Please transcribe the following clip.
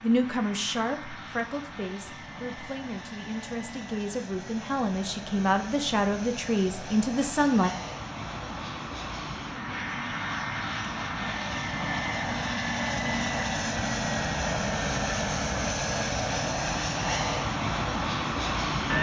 The newcomer's sharp, freckled face grew plainer to the interested gaze of Ruth and Helen as she came out of the shadow of the trees into the sunlight.